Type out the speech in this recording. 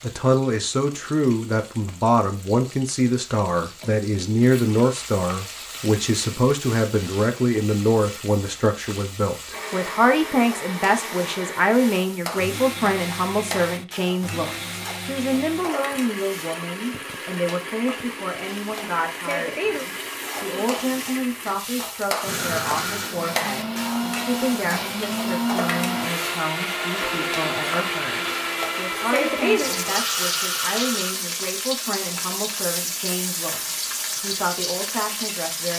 The tunnel is so true that from the bottom one can see the star that is near the North Star, which is supposed to have been directly in the north when the structure was built. With hearty thanks and best wishes, I remain your grateful friend and humble servant, James Lawrence. She was a nimble little needlewoman, and they were finished before anyone got tired. The old gentleman softly stroked the hair on her forehead, stooping down to kiss her chin in a tone these people ever heard. With hearty thanks and best wishes, I remain your grateful friend and humble servant, James Lawrence. He thought the old-fashioned dress very